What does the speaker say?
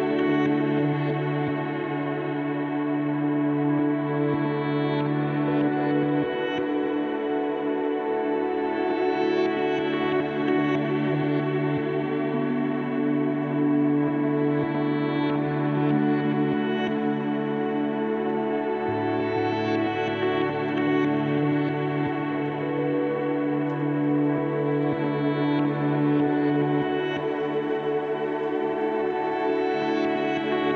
(no speech)